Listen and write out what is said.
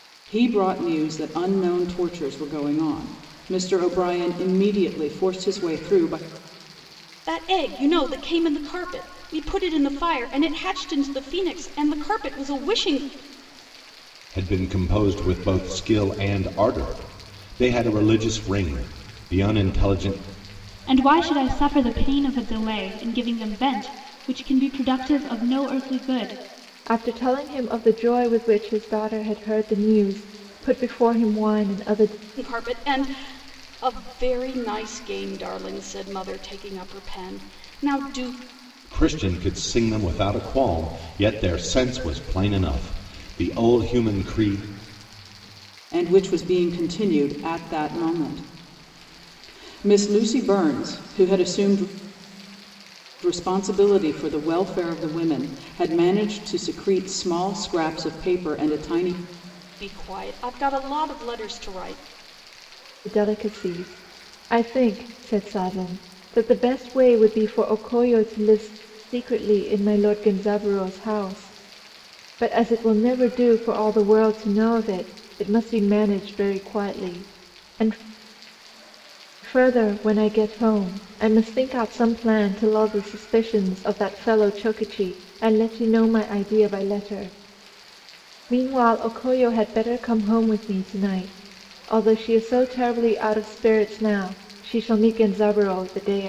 He brought news that unknown tortures were going on. Mr. O'Brien immediately forced his way through by... That egg, that came in the carpet. We put it in the fire, and it hatched into the phoenix, and the carpet was a wishing... had been composed with both skill and ardor. They had a religious ring. The unintelligent... And why should I suffer the pain of a delay in giving them vent, which can be productive of no earthly good? After telling him of the joy with which his daughter had heard the news, put before him wine and other... carpet, and... A very nice game, darling, said Mother, taking up her pen. Now do... Christian could sing them without a qualm, yet their sense was plain enough. The old human creed... And which was being continued at that moment. Miss Lucy Burns, who had assumed responsibility for the welfare of the women, had managed to secrete small scraps of paper and a tiny... Be quiet. I've got a lot of letters to write. The delicacies. I think, said Sadlon, that the best way would be for Okoyo to live secretly in my Lord Genzaburo's house. But as it will never do for all the world to know of it, it must be managed very quietly. And further, when I get home, I must think out some plan to lull the suspicions of that fellow Chokichi, and let you know my idea by letter. Meanwhile, Okoyo had better come home with me tonight. Although she is so terribly out of spirits now, she shall meet Genzaburo the day